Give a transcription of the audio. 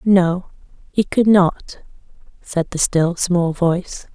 "No, he could not," said the still, small voice.